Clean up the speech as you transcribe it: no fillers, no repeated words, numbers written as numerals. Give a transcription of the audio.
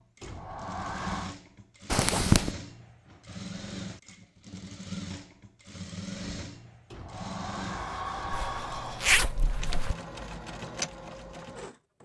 (no speech)